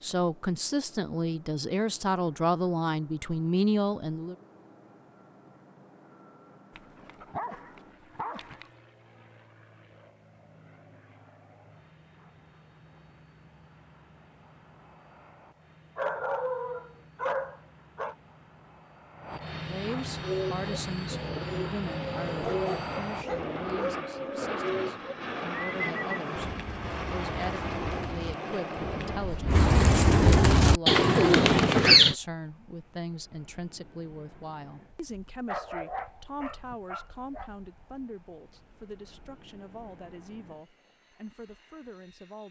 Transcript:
So consistently does Aristotle draw the line between menial and liberal. Slaves, artisans, or women are allowed to furnish their means of subsistence in order that others, those adequately equipped with intelligence, may utilize their abilities to concern with things intrinsically worthwhile. In chemistry, Tom Towers compounded thunderbolts for the destruction of all that is evil, and for the furtherance of all